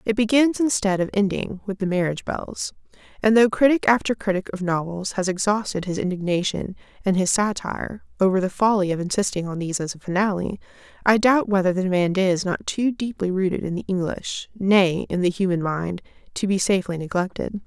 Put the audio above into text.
It begins instead of ending with the marriage bells. And though critic after critic of novels has exhausted his indignation and his satire over the folly of insisting on these as a finale, I doubt whether the demand is not too deeply rooted in the English, nay, in the human mind, to be safely neglected.